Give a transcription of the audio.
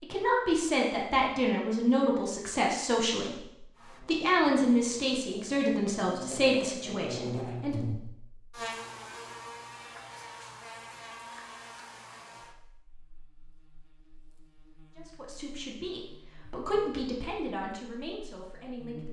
It cannot be said that that dinner was a notable success socially. The Allens and Miss Stacy exerted themselves to save the situation, and... just what soup should be, but couldn't be depended on to remain so for any length of